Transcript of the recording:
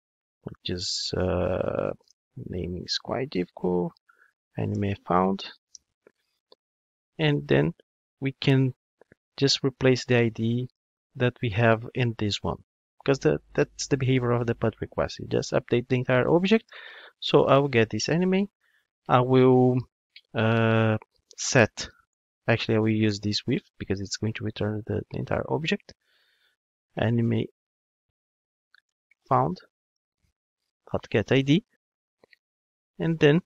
which is naming is quite difficult. Anime found, and then we can just replace the ID that we have in this one, because that's the behavior of the PUD request. You just update the entire object. So I will get this anime. I will set, actually I will use this with, because it's going to return the entire object. Anime found, get ID, and then